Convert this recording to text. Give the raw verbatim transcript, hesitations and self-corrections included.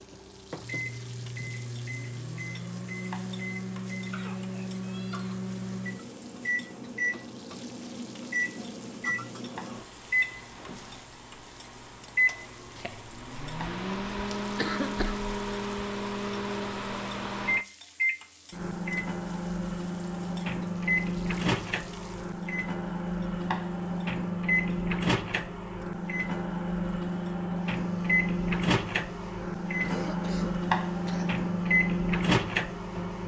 (no speech)